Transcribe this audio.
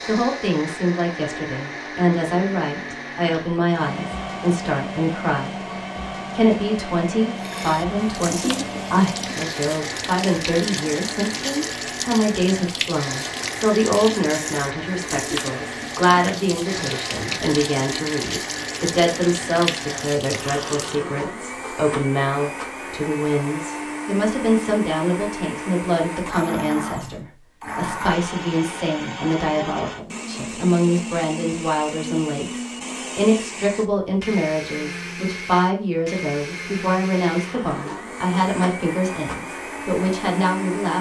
The whole thing seemed like yesterday, and as I write, I open my eyes and start and cry. Can it be 20, 5 and 20? My girl, 5 and 30 years since then? How my days have flown. So the old nurse mounted her spectacles, glad of the invitation, and began to read. The dead themselves declare their dreadful secrets, open mouth to the winds. There must have been some damnable taint in the blood of the common ancestor, a spice of the insane and the diabolical, among these Brandons, Wilders, and Lakes. Inextricable intermarriages, which 5 years ago, before I renounced the bond, I had at my fingers' ends, but which had now relapsed